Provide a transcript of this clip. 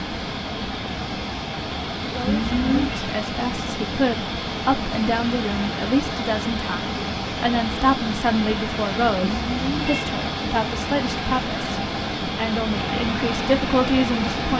Rose moved as fast as he could, up and down the room at least a dozen times, and then stopping suddenly before Rose, kissed her without the slightest preface, and only to increase difficulties and disappointments.